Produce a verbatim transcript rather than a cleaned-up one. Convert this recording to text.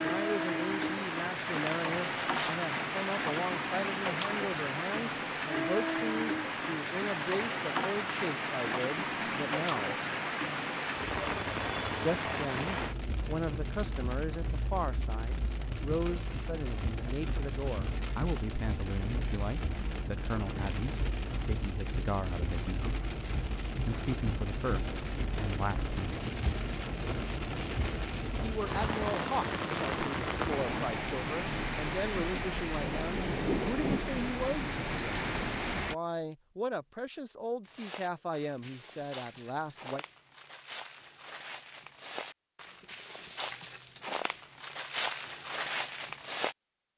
Riders and Green Cheese Master down here. I'm going to come up alongside of me, hand over hand, and approach to you to in a brace of old shapes I would, but now. Just then, one of the customers at the far side rose suddenly and made for the door. "I will be pantaloon, if you like," said Colonel Adams, taking his cigar out of his mouth, and speaking for the first and last time. "If you were Admiral Hawk," said the score, cried Silver, and then relinquishing my hand, "who did you say he was?" "Why, what a precious old sea calf I am," he said at last. "What?"